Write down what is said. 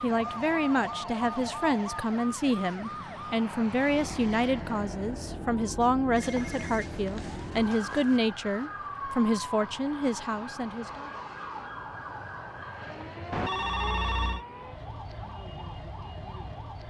He liked very much to have his friends come and see him, and from various united causes, from his long residence at Hartfield, and his good nature, from his fortune, his house, and his daughter.